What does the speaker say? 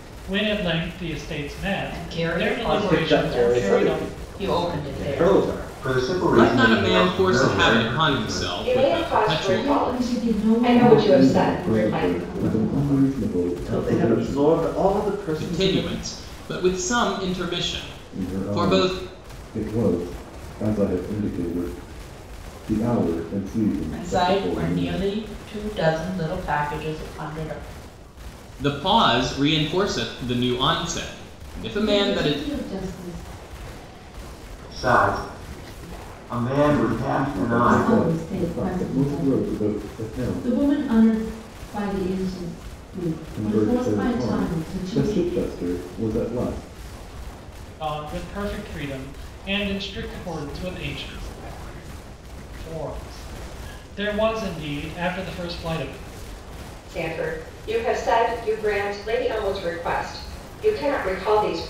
When at length the estates met, their deliberations were carried on. You opened it there. Let not a man force a habit upon himself with a perpetual. I know what you have said. They have absorbed all the continuance, but with some intermission. For both. It was, as I have indicated, the hour and season. Inside were nearly 24 little packages of $100. The pause reinforceth the new onset. If a man that is. Besides, a man with half an eye. The woman honored by the ancient Greek, when forced by time to choose. Chichester was at last. With perfect freedom and in strict accordance with ancient forms. There was indeed, after the first flight of it. Sanford, you have said you grant Lady Elmo's request. You cannot recall these